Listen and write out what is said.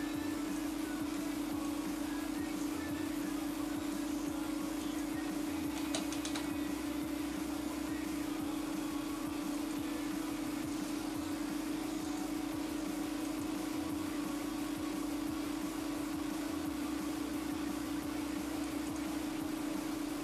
(no speech)